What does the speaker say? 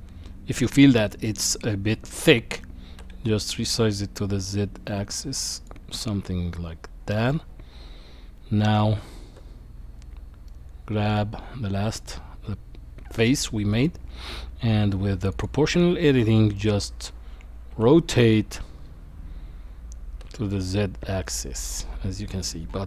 If you feel that it's a bit thick, just resize it to the Z-axis, something like that. Now grab the face we made, and with the proportional editing just rotate to the Z-axis, as you can see. But